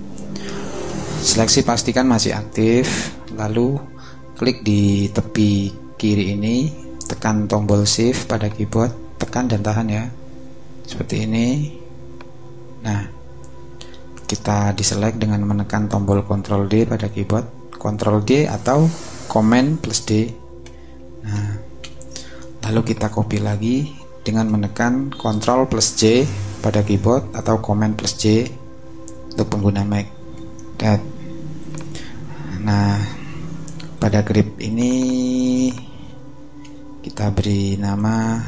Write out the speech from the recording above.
Seleksi pastikan masih aktif, lalu klik di tepi kiri ini, tekan tombol shift pada keyboard, tekan dan tahan ya, seperti ini. Nah, kita diselect dengan menekan tombol Ctrl D pada keyboard, Ctrl D atau Command plus D. Nah, lalu kita copy lagi dengan menekan Ctrl plus J pada keyboard atau Command plus J untuk pengguna Mac. Nah, pada grip ini kita beri nama